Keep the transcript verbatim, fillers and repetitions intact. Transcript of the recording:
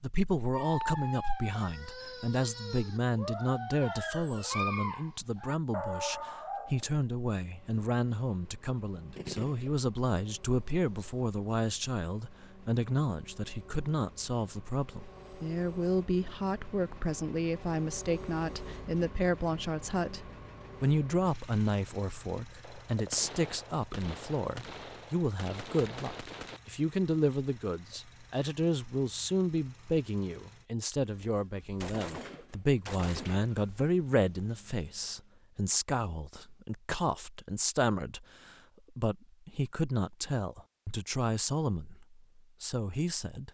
The people were all coming up behind, and as the big man did not dare to follow Solomon into the bramble bush, he turned away and ran home to Cumberland. So he was obliged to appear before the wise child and acknowledge that he could not solve the problem. There will be hot work presently, if I mistake not, in the Père Blanchard's hut. When you drop a knife or fork, and it sticks up in the floor, you will have good luck. If you can deliver the goods, editors will soon be begging you, instead of your begging them. The big wise man got very red in the face, and scowled, and coughed, and stammered, but he could not tell. To try Solomon. So he said,